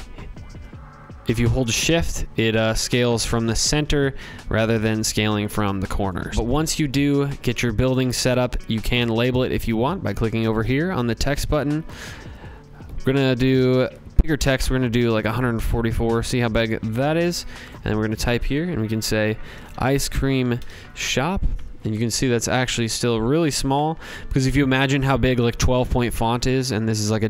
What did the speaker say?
If you hold shift, it scales from the center rather than scaling from the corners. But once you do get your building set up, you can label it if you want by clicking over here on the text button. We're gonna do bigger text. We're gonna do like 144, see how big that is. And we're gonna type here and we can say ice cream shop. And you can see that's actually still really small, because if you imagine how big like 12-point font is, and this is like a